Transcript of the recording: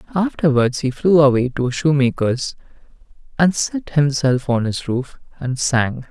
Afterwards, he flew away to a shoemaker's and set himself on his roof and sang.